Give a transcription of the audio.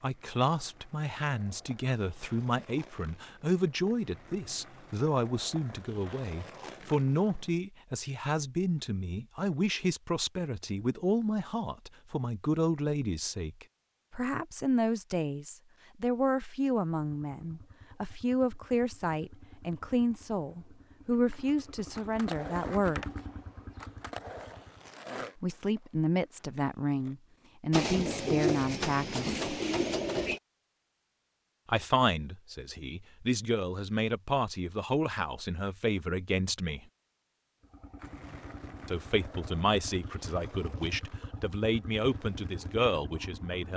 I clasped my hands together through my apron, overjoyed at this, though I was soon to go away. For naughty as he has been to me, I wish his prosperity with all my heart for my good old lady's sake. Perhaps in those days there were a few among men, a few of clear sight and clean soul, who refused to surrender that word. We sleep in the midst of that ring, and the beasts dare not attack us. I find, says he, this girl has made a party of the whole house in her favour against me. So faithful to my secrets as I could have wished, and have laid me open to this girl, which has made her